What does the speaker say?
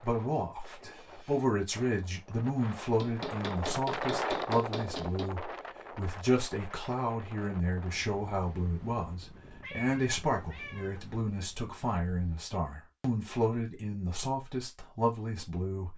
But aloft, over its ridge, the moon floated in the softest, loveliest blue, with just a cloud here and there to show how blue it was, and a sparkle where its blueness took fire in a star. The moon floated in the softest, loveliest blue,